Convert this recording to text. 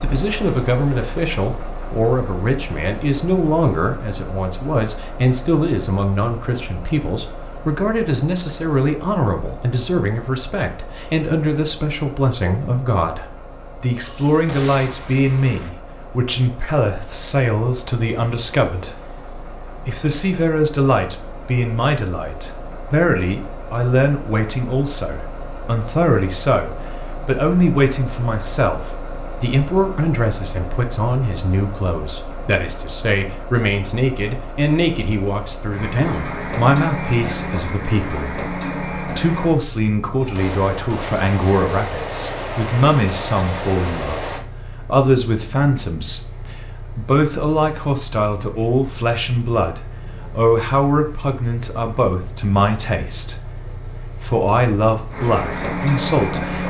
The position of a government official or of a rich man is no longer, as it once was, and still is among non-Christian peoples, regarded as necessarily honorable and deserving of respect, and under the special blessing of God. The exploring delight be in me, which impelleth sails to the undiscovered. If the seafarer's delight be in my delight, verily I learn waiting also, unthoroughly so, but only waiting for myself. The emperor undresses and puts on his new clothes. That is to say, remains naked, and naked he walks through the town. My mouthpiece is of the people. Too coarsely and cordially do I talk for Angora rapids. With mummies some fall in love, others with phantoms. Both alike hostile to all flesh and blood. Oh, how repugnant are both to my taste! For I love blood and salt,